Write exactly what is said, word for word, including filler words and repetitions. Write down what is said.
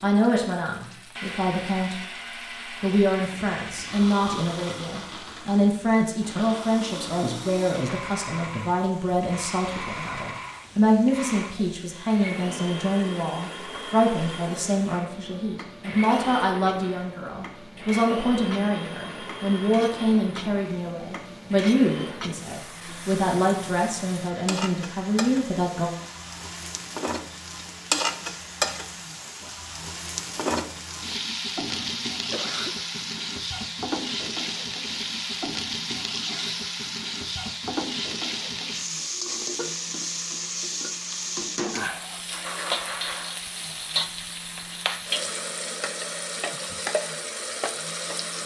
I know it, madame, replied the Count, but we are in France, and not in Arabia, and in France eternal friendships are as rare as the custom of dividing bread and salt with one another. A magnificent peach was hanging against an adjoining wall, ripened by the same artificial heat. At Malta I loved a young girl, was on the point of marrying her, when war came and carried me away. But you, he said, with that light dress and without anything to cover you, with that gold.